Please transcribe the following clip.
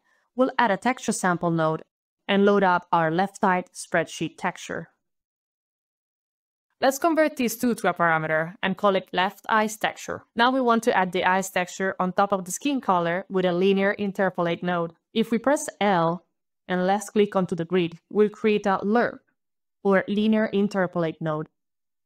we'll add a texture sample node and load up our left-side spreadsheet texture. Let's convert these two to a parameter and call it left eyes texture. Now we want to add the eyes texture on top of the skin color with a linear interpolate node. If we press L and left click onto the grid, we'll create a LINR, or linear interpolate node.